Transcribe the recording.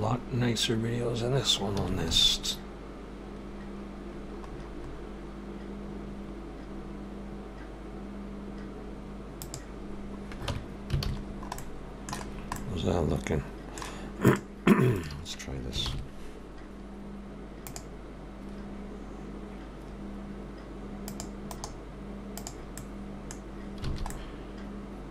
A lot nicer videos than this one on this. How's that looking? Let's try this.